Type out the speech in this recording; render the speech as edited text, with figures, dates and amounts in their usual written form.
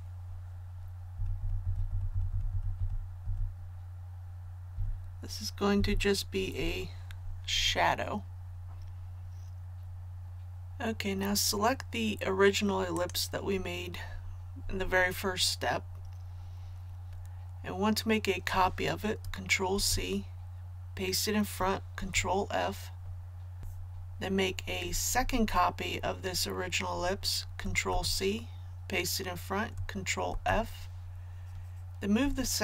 This is going to just be a shadow. Okay, now select the original ellipse that we made in the very first step. And want to make a copy of it, Control C, paste it in front, Control F, then make a second copy of this original ellipse, Control C, paste it in front, Control F, then move the